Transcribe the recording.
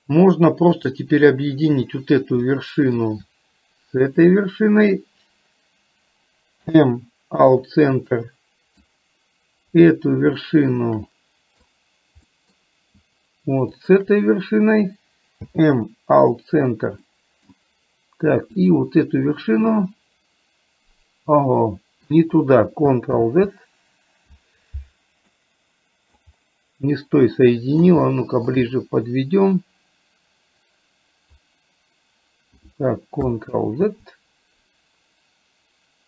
можно просто теперь объединить вот эту вершину с этой вершиной. M Alt Center. Эту вершину вот с этой вершиной. M Alt Center. Так, и вот эту вершину. Ого, не туда. Ctrl-Z. Не с той соединила. Ну-ка ближе подведем. Так, Ctrl-Z.